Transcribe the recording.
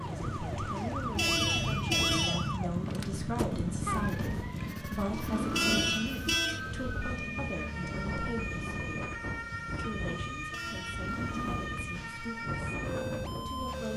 known or described in society, but has a connection to a quite other and unobvious sphere, to relations transcendent to evidences weakness, to a